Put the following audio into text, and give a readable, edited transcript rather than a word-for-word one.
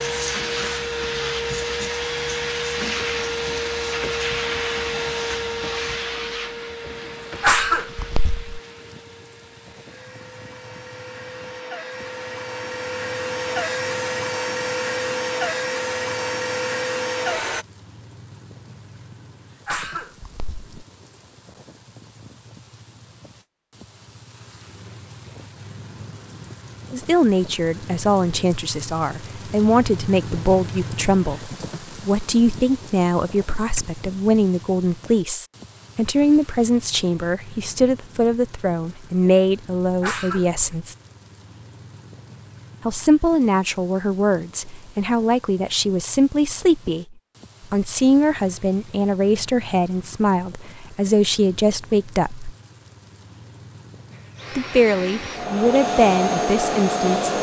Ill-natured as all enchantresses are, I wanted to make the bold youth tremble. "What do you think now of your prospect of winning the Golden Fleece?" Entering the presence chamber, he stood at the foot of the throne and made a low obeisance. How simple and natural were her words, and how likely that she was simply sleepy! On seeing her husband, Anna raised her head and smiled as though she had just waked up. The Barely would have been at this instant